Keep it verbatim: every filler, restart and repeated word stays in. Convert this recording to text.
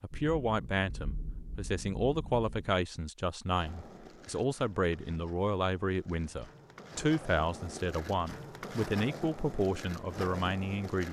A pure white bantam, possessing all the qualifications just named, is also bred in the Royal Aviary at Windsor, two fowls instead of one, with an equal proportion of the remaining ingredients.